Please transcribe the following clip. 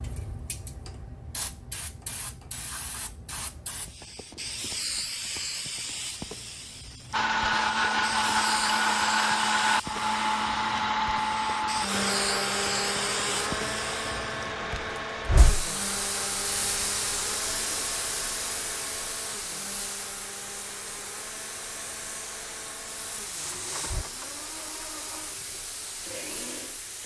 (no speech)